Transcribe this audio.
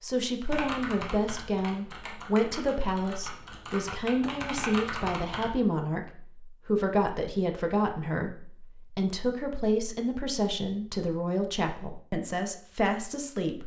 So she put on her best gown, went to the palace, was kindly received by the happy monarch, who forgot that he had forgotten her, and took her place in the procession to the royal chapel. Princess fast asleep